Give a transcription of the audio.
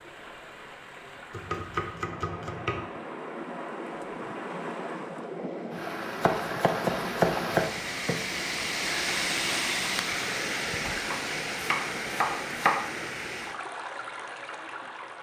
(no speech)